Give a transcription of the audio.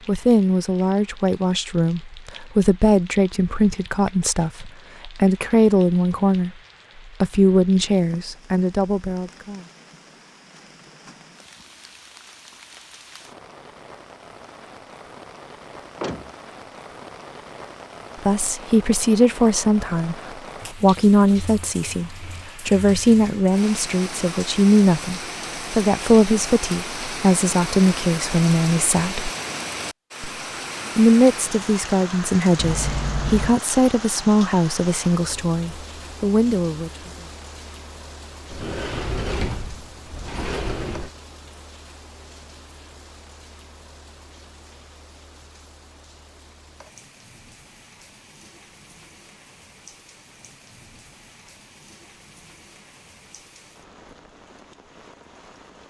Within was a large whitewashed room, with a bed draped in printed cotton stuff, and a cradle in one corner, a few wooden chairs, and a double-barreled car. Thus he proceeded for some time, walking on without ceasing, traversing at random streets of which he knew nothing, forgetful of his fatigue, as is often the case when a man is sad. In the midst of these gardens and hedges, he caught sight of a small house of a single story, the window of which